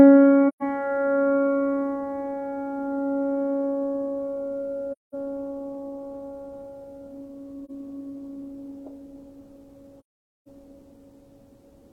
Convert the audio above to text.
(no speech)